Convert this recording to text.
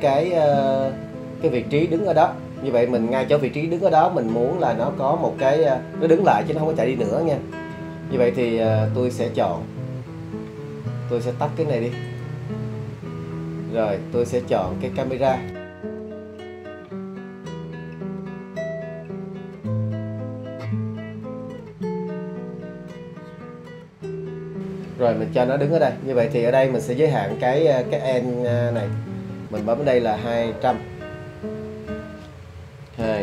cái vị trí đứng ở đó. Như vậy mình ngay chỗ vị trí đứng ở đó mình muốn là nó có một cái nó đứng lại chứ nó không có chạy đi nữa nha. Như vậy thì tôi sẽ tắt cái này đi. Rồi tôi sẽ chọn cái camera. Rồi mình cho nó đứng ở đây. Như vậy thì ở đây mình sẽ giới hạn cái end này. Mình bấm ở đây là 200.